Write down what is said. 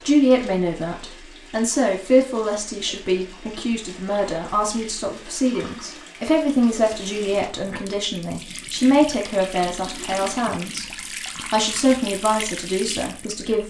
Juliet may know that, and so, fearful lest he should be accused of the murder, asks me to stop the proceedings. If everything is left to Juliet unconditionally, she may take her affairs out of Hale's hands. I should certainly advise her to do so, as to give